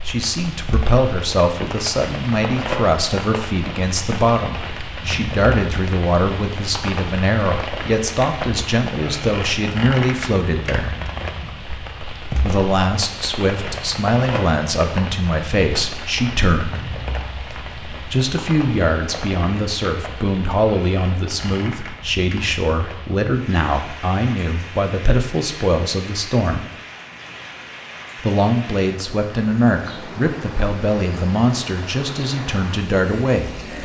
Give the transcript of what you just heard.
She seemed to propel herself with a sudden mighty thrust of her feet against the bottom. She darted through the water with the speed of an arrow, yet stopped as gently as though she had merely floated there. With a last, swift, smiling glance up into my face, she turned. Just a few yards beyond the surf boomed hollowly on the smooth, shady shore, littered now, I knew, by the pitiful spoils of the storm. The long blade swept in an arc, ripped the pale belly of the monster just as he turned to dart away.